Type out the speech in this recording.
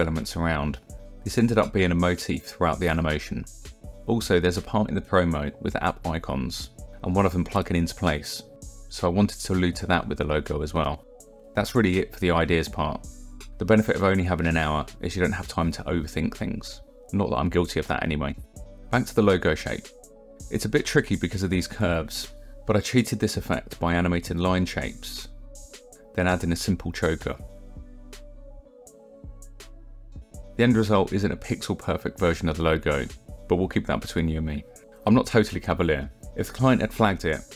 elements around. This ended up being a motif throughout the animation. Also, there's a part in the Pro mode with app icons, and one of them plugging into place, so I wanted to allude to that with the logo as well. That's really it for the ideas part. The benefit of only having an hour is you don't have time to overthink things. Not that I'm guilty of that anyway. Back to the logo shape. It's a bit tricky because of these curves, but I cheated this effect by animating line shapes, then adding a simple choker. The end result isn't a pixel perfect version of the logo, but we'll keep that between you and me. I'm not totally cavalier. If the client had flagged it,